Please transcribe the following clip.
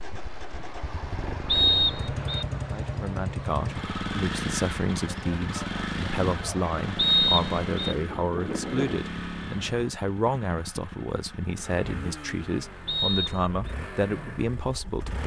Romantic art, in which the sufferings of Thebes and Pelops' line are by their very horror excluded, and shows how wrong Aristotle was when he said in his treatise on the drama that it would be impossible to